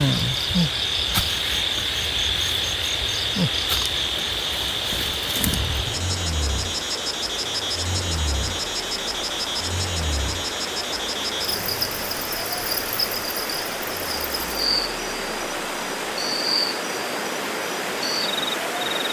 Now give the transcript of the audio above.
(no speech)